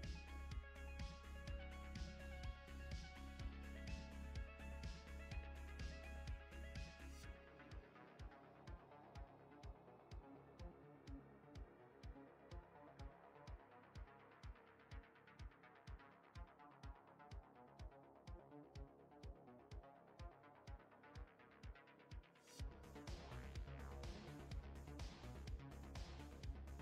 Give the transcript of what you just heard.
(no speech)